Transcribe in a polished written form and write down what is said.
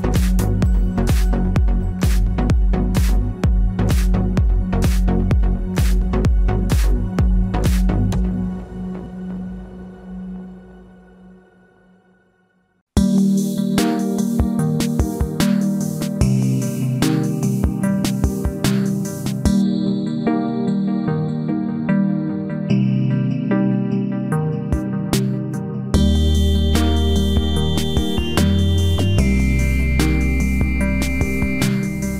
(no speech)